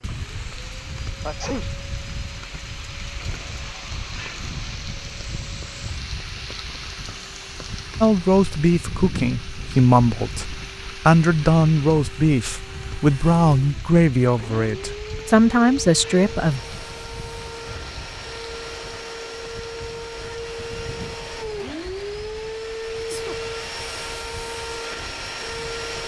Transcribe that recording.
Assim. "No roast beef cooking," he mumbled. "Underdone roast beef, with brown gravy over it. Sometimes a strip of..."